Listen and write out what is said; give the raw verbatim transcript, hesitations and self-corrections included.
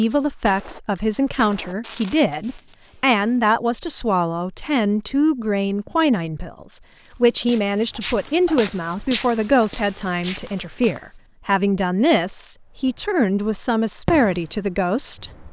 evil effects of his encounter, he did, and that was to swallow ten two-grain quinine pills, which he managed to put into his mouth before the ghost had time to interfere. Having done this, he turned with some asperity to the ghost